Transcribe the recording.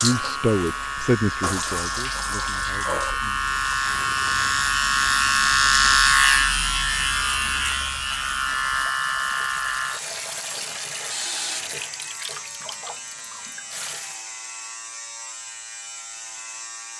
"You stoic," said Mr. Hoopdriver, looking hard at me.